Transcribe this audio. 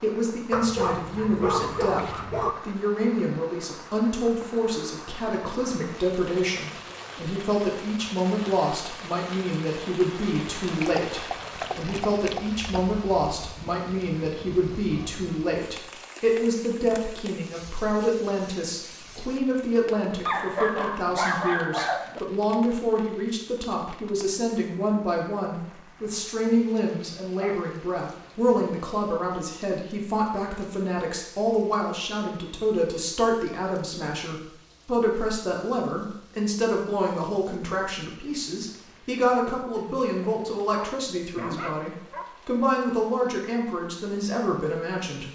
It was the instrument of universal death, the uranium release of untold forces of cataclysmic degradation, and he felt that each moment lost might mean that he would be too late. It was the death-keening of proud Atlantis, queen of the Atlantic for 50,000 years, but long before he reached the top, he was ascending one by one, with straining limbs and laboring breath. Whirling the club around his head, he fought back the fanatics, all the while shouting to Toda to start the Atom Smasher. Toda pressed that lever. Instead of blowing the whole contraption to pieces, he got a couple of billion volts of electricity through his body, combined with a larger amperage than has ever been imagined.